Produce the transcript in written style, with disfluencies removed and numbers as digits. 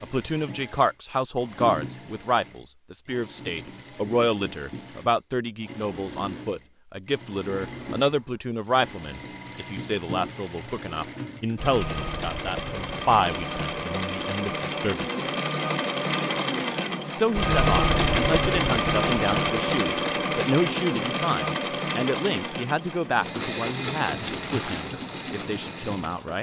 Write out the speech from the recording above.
A platoon of Jaykark's household guards, with rifles, the spear of state, a royal litter, about 30 geek nobles on foot, a gift litterer, another platoon of riflemen, if you say the last syllable quick enough. Intelligence got that from a spy we planted among the enlisted servants. So he set off, and hunted and hunted up and down for a shoe, but no shoe did he find, and at length he had to go back with the one he had with him, if they should kill him outright.